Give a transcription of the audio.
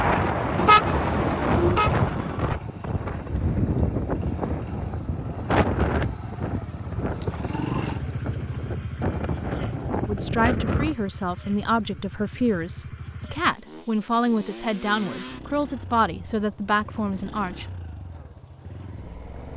would strive to free herself from the object of her fears. A cat, when falling with its head downwards, curls its body so that the back forms an arch.